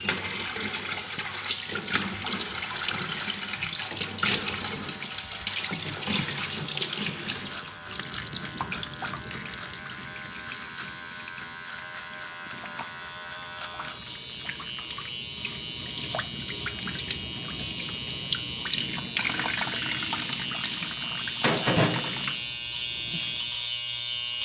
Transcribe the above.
(no speech)